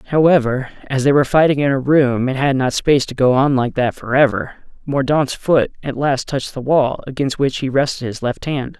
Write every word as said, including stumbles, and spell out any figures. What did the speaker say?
However, as they were fighting in a room, it had not space to go on like that forever. Mordaunt's foot at last touched the wall, against which he rested his left hand.